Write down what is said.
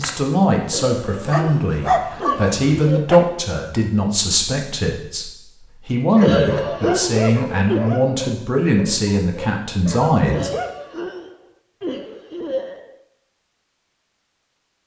delight so profoundly that even the doctor did not suspect it. He wondered at seeing an unwanted brilliancy in the captain's eyes,